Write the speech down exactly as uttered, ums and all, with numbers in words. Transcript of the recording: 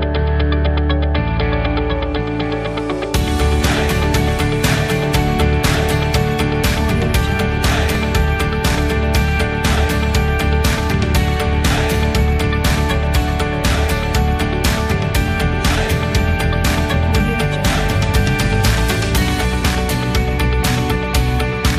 (no speech)